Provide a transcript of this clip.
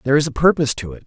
There is a purpose to it.